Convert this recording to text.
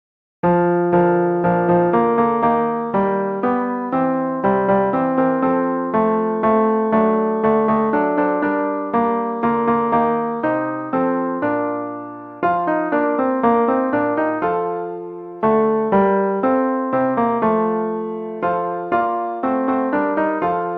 (no speech)